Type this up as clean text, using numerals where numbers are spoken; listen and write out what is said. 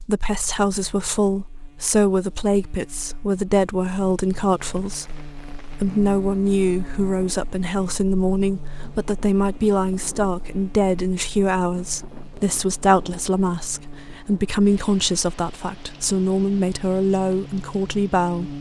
The pest houses were full, so were the plague pits, where the dead were hurled in cartfuls. And no one knew who rose up in health in the morning, but that they might be lying stark and dead in a few hours. This was doubtless La Masque, and becoming conscious of that fact, Sir Norman made her a low and courtly bow.